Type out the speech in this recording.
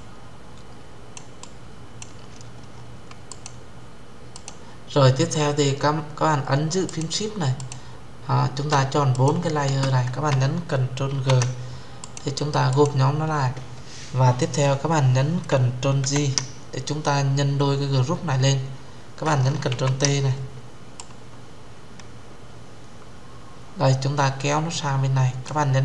Rồi tiếp theo thì các bạn ấn giữ phím Shift này. Chúng ta chọn 4 cái layer này, các bạn nhấn Ctrl G thì chúng ta gộp nhóm nó lại. Và tiếp theo các bạn nhấn Ctrl G để chúng ta nhân đôi cái group này lên. Các bạn nhấn Ctrl T này. Đây chúng ta kéo nó sang bên này, các bạn nhấn